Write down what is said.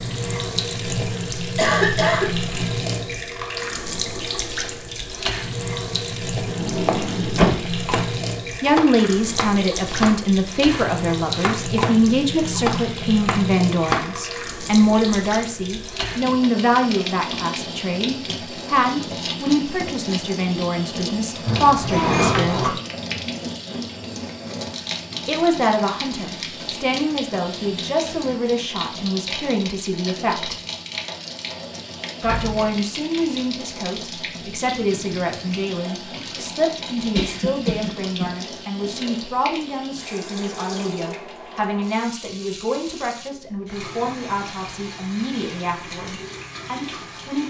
Young ladies counted it a point in the favor of their lovers if the engagement circlet came from Van Dorens, and Mortimer Darcy, knowing the value of that class of trade, had, when he purchased Mr. Van Doren's business, fostered that spirit. It was that of a hunter, standing as though he had just delivered a shot and was peering to see the effect. Dr. Warren soon resumed his coat, accepted his cigarette from Galen, slipped into his still damp rain garment, and was soon throbbing down the street in his automobile, having announced that he was going to breakfast and would perform the autopsy immediately afterward. And when he